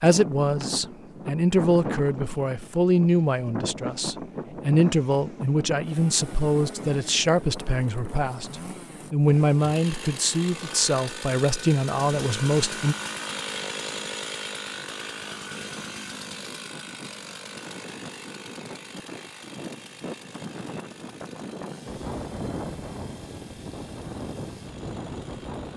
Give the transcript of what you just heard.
As it was, an interval occurred before I fully knew my own distress, an interval in which I even supposed that its sharpest pangs were past, and when my mind could soothe itself by resting on all that was most